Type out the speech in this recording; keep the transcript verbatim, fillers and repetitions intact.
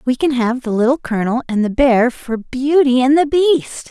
We can have the little colonel and the bear for Beauty and the Beast.